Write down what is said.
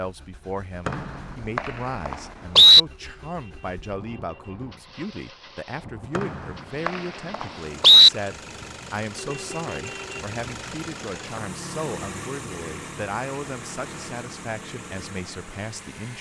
before him, he made them rise, and was so charmed by Jalib al-Qulub's beauty that after viewing her very attentively, said, "I am so sorry for having treated your charms so unworthily that I owe them such a satisfaction as may surpass the